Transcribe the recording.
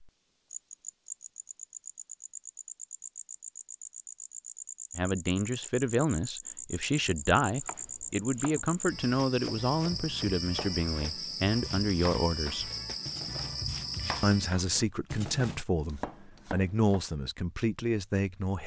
Have a dangerous fit of illness. If she should die, it would be a comfort to know that it was all in pursuit of Mr. Bingley, and under your orders. Times has a secret contempt for them, and ignores them as completely as they ignore him.